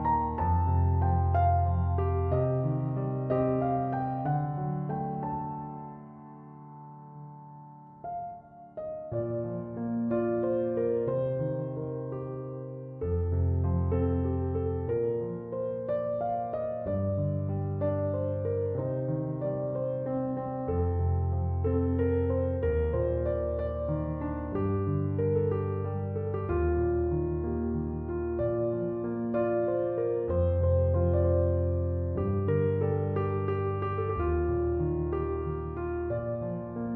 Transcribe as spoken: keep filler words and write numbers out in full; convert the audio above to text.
(no speech)